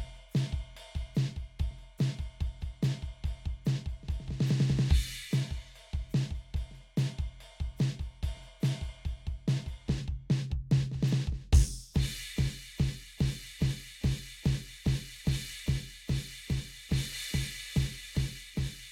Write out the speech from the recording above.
(no speech)